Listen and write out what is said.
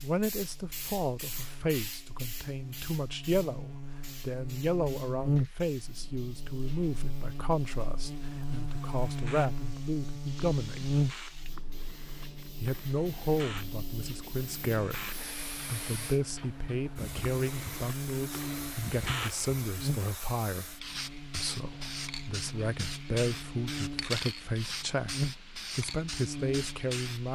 When it is the fault of a face to contain too much yellow, then yellow around the face is used to remove it by contrast and to cause the red and blue to be dominant. He had no home but Mrs. Quint's garret, and for this he paid by carrying the bundles and getting the cinders for her fire. So, this ragged, bare-footed, freckled-faced chap, who spent his days carrying